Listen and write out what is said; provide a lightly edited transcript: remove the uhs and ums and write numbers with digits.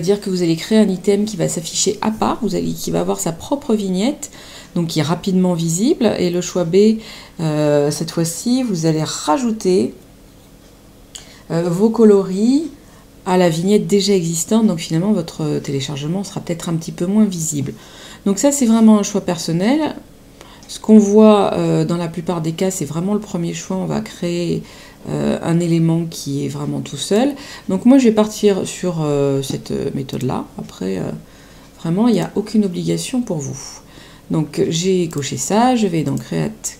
Dire que vous allez créer un item qui va s'afficher à part, qui va avoir sa propre vignette, donc qui est rapidement visible. Et le choix B, cette fois-ci, vous allez rajouter vos coloris à la vignette déjà existante, donc finalement votre téléchargement sera peut-être un petit peu moins visible. Donc ça, c'est vraiment un choix personnel. Ce qu'on voit dans la plupart des cas, c'est vraiment le premier choix. On va créer un élément qui est vraiment tout seul. Donc moi, je vais partir sur cette méthode-là. Après, vraiment, il n'y a aucune obligation pour vous. Donc j'ai coché ça, je vais dans Create